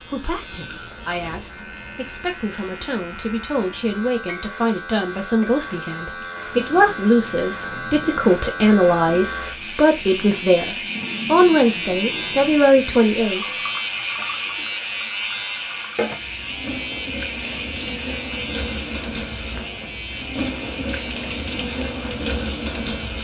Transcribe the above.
"Who packed it?" I asked, expecting from her tone to be told she had wakened to find it done by some ghostly hand. It was elusive, difficult to analyze, but it was there. On Wednesday, February 28th,